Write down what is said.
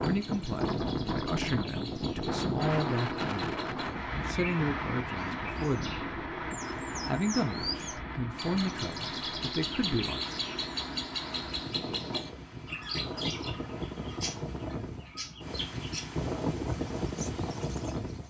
Ernie complied by ushering them into a small loft room, and setting the required plans before them. Having done which, he informed the couple that they could be larger.